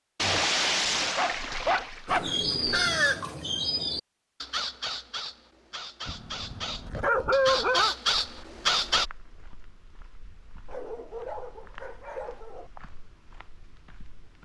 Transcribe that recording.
(no speech)